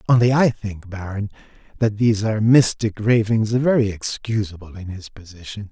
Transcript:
Only I think, Baron, that these are mystic ravings very excusable in his position.